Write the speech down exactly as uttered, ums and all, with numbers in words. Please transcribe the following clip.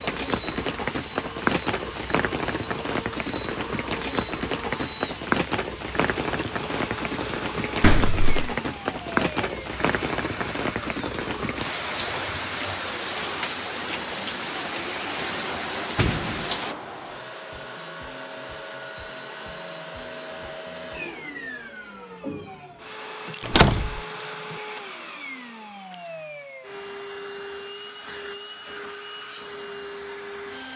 (no speech)